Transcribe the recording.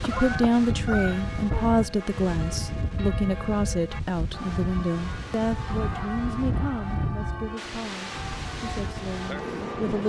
She put down the tray and paused at the glass, looking across it out of the window. "Death, what dreams may come, must give us pause," she said slowly, with a